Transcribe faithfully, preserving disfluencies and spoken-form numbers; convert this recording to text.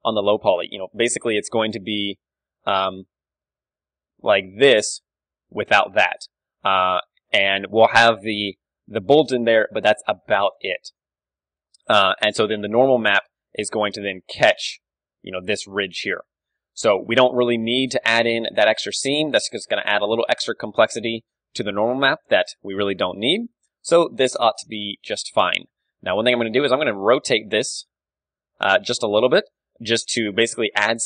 on the low poly. You know, basically it's going to be um, like this without that. Uh, and we'll have the, the bold in there, but that's about it. Uh, and so then the normal map is going to then catch, you know, this ridge here. So we don't really need to add in that extra seam. That's just going to add a little extra complexity to the normal map that we really don't need. So this ought to be just fine. Now, one thing I'm going to do is I'm going to rotate this uh, just a little bit, just to basically add